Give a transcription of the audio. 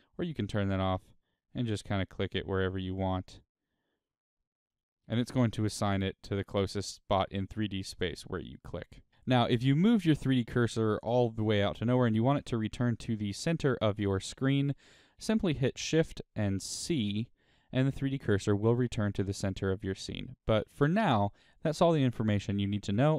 or you can turn that off and just kind of click it wherever you want. And it's going to assign it to the closest spot in 3D space where you click. Now, if you move your 3D cursor all the way out to nowhere and you want it to return to the center of your screen, simply hit Shift and C, and the 3D cursor will return to the center of your scene. But for now, that's all the information you need to know